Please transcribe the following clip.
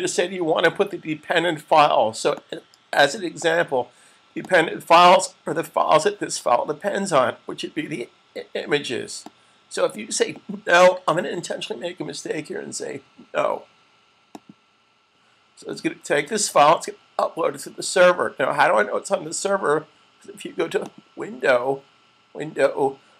Just say you want to put the dependent files. So as an example, dependent files are the files that this file depends on, which would be the images. So if you say no, I'm going to intentionally make a mistake here and say no. So it's going to take this file, it's going to upload it to the server. Now, how do I know it's on the server? Because if you go to Window,